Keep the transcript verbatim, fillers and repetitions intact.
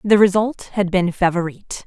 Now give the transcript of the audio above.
The result had been favorite.